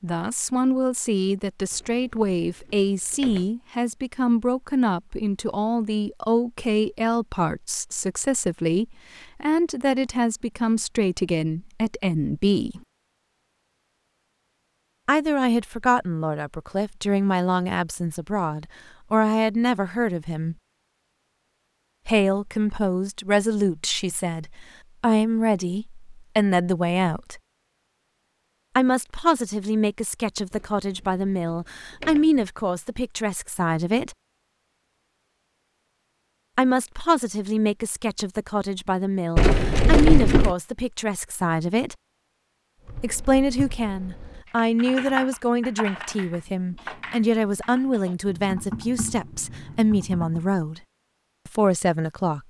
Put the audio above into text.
Thus, one will see that the straight wave AC has become broken up into all the OKL parts successively, and that it has become straight again at NB. Either I had forgotten Lord Uppercliff during my long absence abroad, or I had never heard of him. Pale, composed, resolute, she said, "I am ready," and led the way out. "I must positively make a sketch of the cottage by the mill. I mean, of course, the picturesque side of it. I must positively make a sketch of the cottage by the mill. I mean, of course, the picturesque side of it." Explain it who can. I knew that I was going to drink tea with him, and yet I was unwilling to advance a few steps and meet him on the road. 4:07 o'clock.